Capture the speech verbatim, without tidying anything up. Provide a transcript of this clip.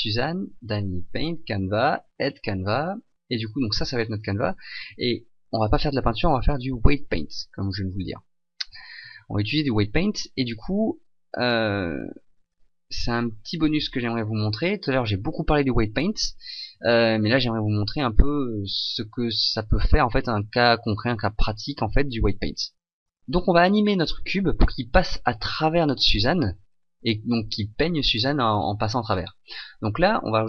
Suzanne, Dany Paint, Canva, Add Canva, et du coup donc ça ça va être notre Canva, et on va pas faire de la peinture, on va faire du Weight Paint, comme je viens de vous le dire. On va utiliser du Weight Paint, et du coup euh, c'est un petit bonus que j'aimerais vous montrer. Tout à l'heure j'ai beaucoup parlé du Weight Paint, euh, mais là j'aimerais vous montrer un peu ce que ça peut faire en fait, un cas concret, un cas pratique en fait du Weight Paint. Donc on va animer notre cube pour qu'il passe à travers notre Suzanne, et donc qu'il peigne Suzanne en, en passant à travers. Donc là on va